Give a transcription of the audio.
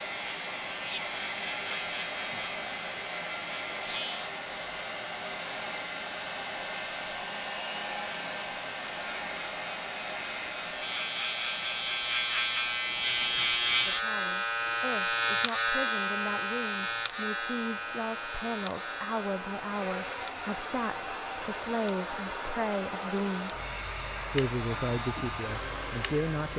Earth is not prisoned in that room. May these dark panels, hour by hour, have sat to slave and prey of thee. David will guide the future, and fear not to